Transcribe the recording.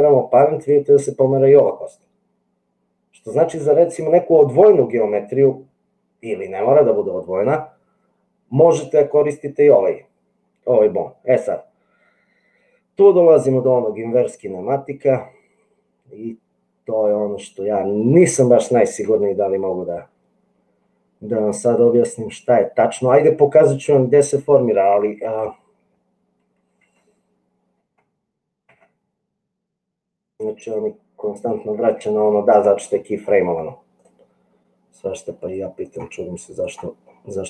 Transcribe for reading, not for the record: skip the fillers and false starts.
Moramo parent, vidite da se pomera i ova kosta. Što znači za recimo neku odvojnu geometriju, ili ne mora da bude odvojna, možete da koristite i ovaj bon. Sad, tu dolazimo do onog inverse kinematika i to je ono što ja nisam baš najsigurniji da li mogu da vam sad objasnim šta je tačno. Ajde, pokazat ću vam gde se formira, ali znači on konstantno vraća na ono zato što je keyframe-ovano. Svašta, pa i ja pitam, čudim se zašto